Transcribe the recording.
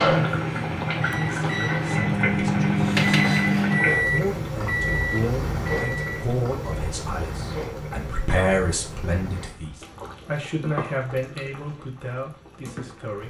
Pour of his eyes and prepare a splendid feast. I shouldn't have been able to tell this story.